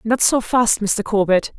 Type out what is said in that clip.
Not so fast, Mr. Corbett.